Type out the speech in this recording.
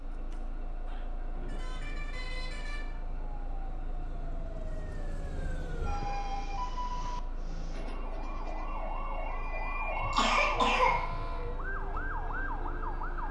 (no speech)